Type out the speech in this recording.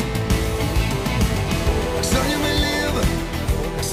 (no speech)